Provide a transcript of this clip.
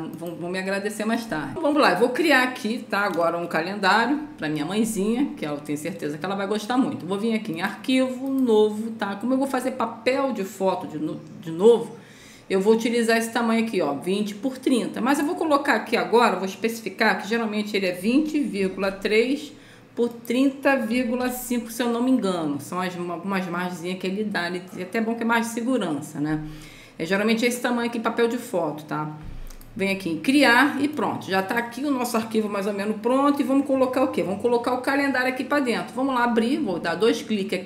vão me agradecer mais tarde. Vamos lá, eu vou criar aqui, tá? Agora um calendário para minha mãezinha, que eu tenho certeza que ela vai gostar muito. Vou vir aqui em arquivo, novo, tá? Como eu vou fazer papel de foto de novo, eu vou utilizar esse tamanho aqui, ó, 20 por 30. Mas eu vou colocar aqui agora, vou especificar que geralmente ele é 20,3 por 30,5, se eu não me engano. São algumas margens que ele dá, é até bom que é mais de segurança, né? É geralmente esse tamanho aqui, papel de foto, tá? Vem aqui em criar e pronto. Já tá aqui o nosso arquivo mais ou menos pronto e vamos colocar o quê? Vamos colocar o calendário aqui para dentro. Vamos lá abrir, vou dar 2 cliques